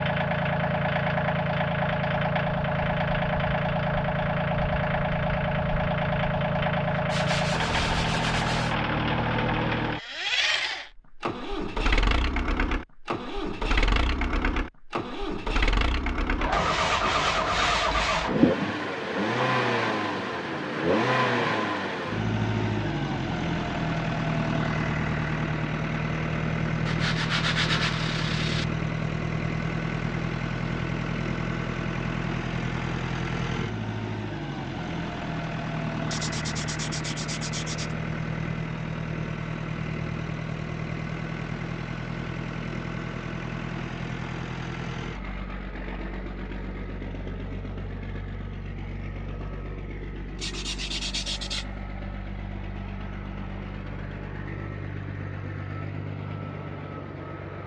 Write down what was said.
(no speech)